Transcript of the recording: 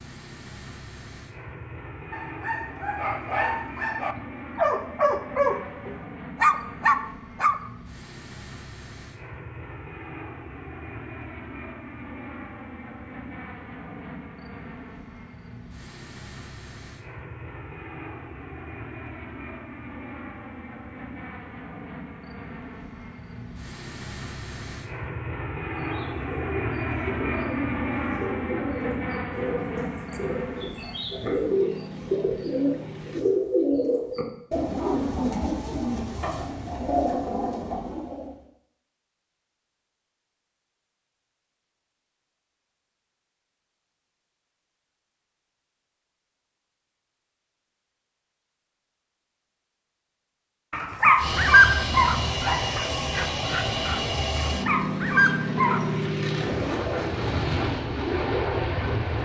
(no speech)